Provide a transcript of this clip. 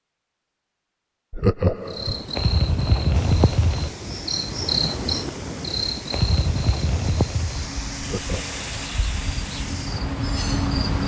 (no speech)